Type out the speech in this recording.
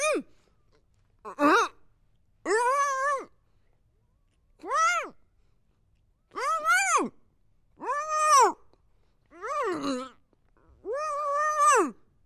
(no speech)